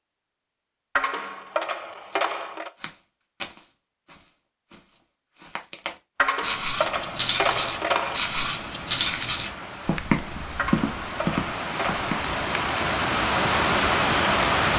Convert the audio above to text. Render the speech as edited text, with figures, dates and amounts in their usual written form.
(no speech)